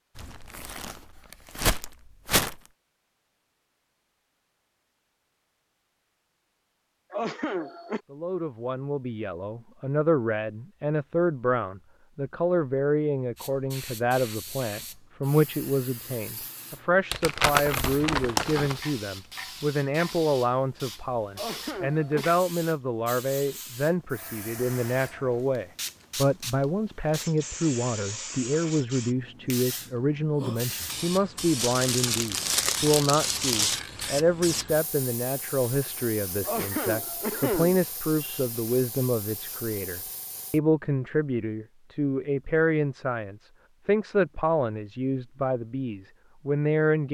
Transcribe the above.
The load of one will be yellow, another red, and a third brown, the color varying according to that of the plant from which it was obtained. A fresh supply of brood was given to them, with an ample allowance of pollen, and the development of the larvae then proceeded in the natural way. But by once passing it through water, the air was reduced to its original dimension. He must be blind indeed, who will not see, at every step in the natural history of this insect, the plainest proofs of the wisdom of its creator. Able contributor to Apiarian science thinks that pollen is used by the bees when they are engaged